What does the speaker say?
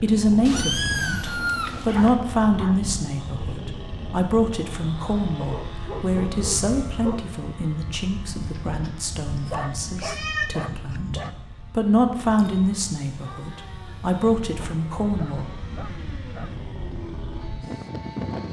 It is a native plant, but not found in this neighbourhood. I brought it from Cornwall, where it is so plentiful in the chinks of the granite stone fences, tit plant, but not found in this neighbourhood. I brought it from Cornwall.